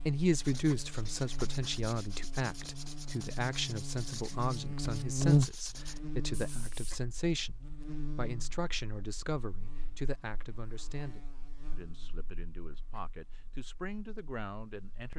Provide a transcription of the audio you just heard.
and he is reduced from such potentiality to act, to the action of sensible objects on his senses, yet to the act of sensation, by instruction or discovery, to the act of understanding. And slip it into his pocket, to spring to the ground and enter